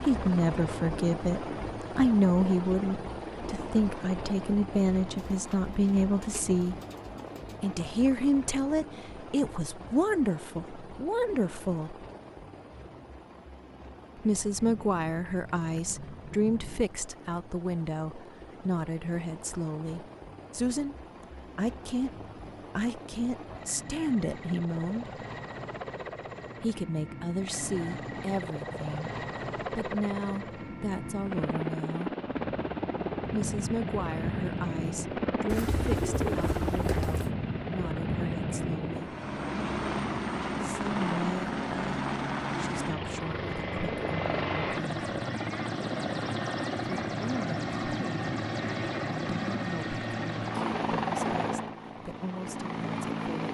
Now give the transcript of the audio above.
He'd never forgive it. I know he wouldn't. To think I'd taken advantage of his not being able to see. And to hear him tell it, it was wonderful, wonderful. Mrs. McGuire, her eyes dreamed fixed out the window, nodded her head slowly. "Susan, I can't stand it," he moaned. He could make others see everything, but now that's all over now. Mrs. McGuire, her eyes dreamed fixed out the window, nodded her head slowly. "Somewhere," she stopped short with a quick